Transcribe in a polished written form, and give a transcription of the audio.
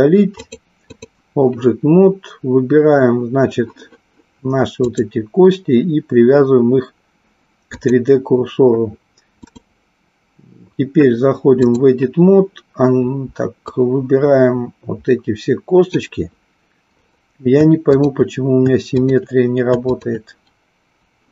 Object Mode, выбираем, значит, наши вот эти кости и привязываем их к 3D курсору. Теперь заходим в Edit Mode, так, выбираем вот эти все косточки. Я не пойму, почему у меня симметрия не работает.